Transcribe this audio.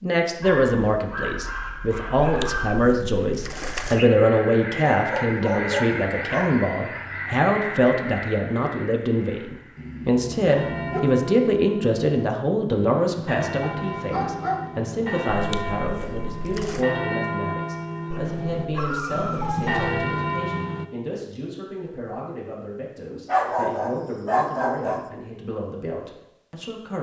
Next, there was the marketplace, with all its clamorous joys, and when a runaway calf came down the street like a cannonball, Harold felt that he had not lived in vain. Instead, he was deeply interested in the whole dolorous pest of the tea things, and sympathized with Harold on a disputed point in mathematics, as if he had been himself at the same time taken to task. In thus usurping the prerogative of their victims, they ignored the rant of the ring and hit below the belt. Natural courage